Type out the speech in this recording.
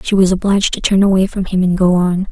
She was obliged to turn away from him and go on.